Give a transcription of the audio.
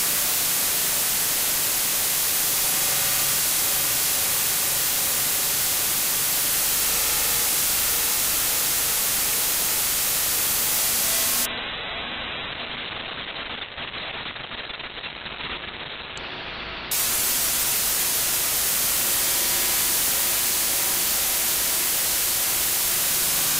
(no speech)